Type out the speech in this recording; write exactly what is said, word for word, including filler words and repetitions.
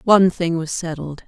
One thing was settled.